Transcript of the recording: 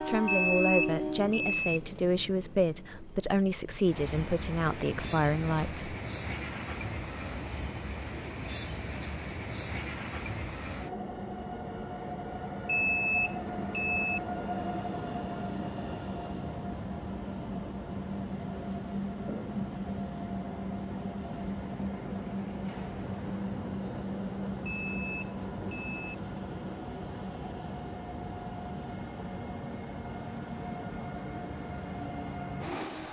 Trembling all over, Jenny essayed to do as she was bid, but only succeeded in putting out the expiring light.